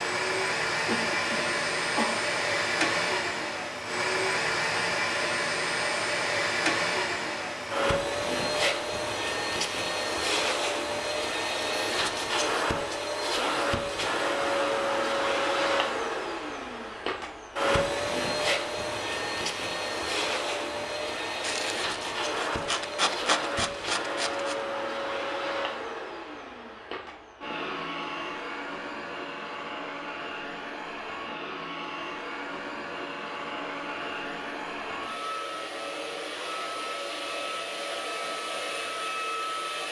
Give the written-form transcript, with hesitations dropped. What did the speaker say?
(no speech)